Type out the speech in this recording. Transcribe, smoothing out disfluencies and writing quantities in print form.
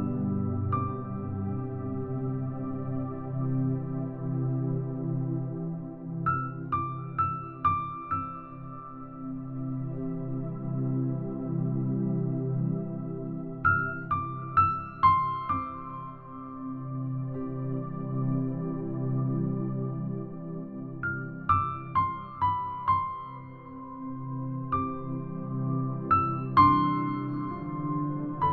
(no speech)